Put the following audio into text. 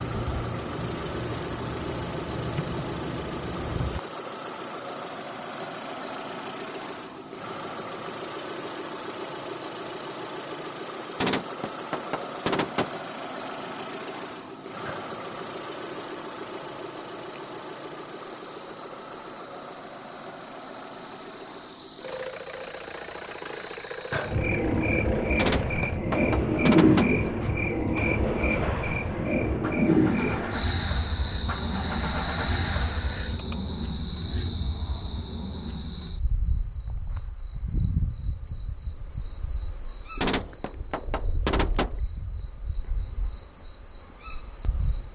(no speech)